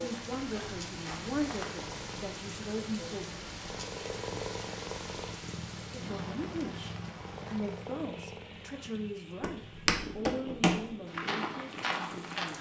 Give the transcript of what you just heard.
Wonderful, Junaid. Wonderful that you showed me. So your language and of course treachery is right. All in the name of latest and